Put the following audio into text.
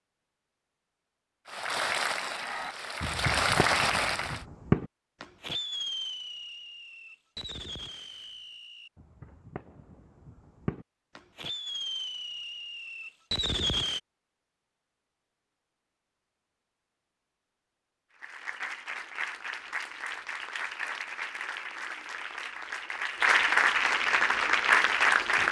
(no speech)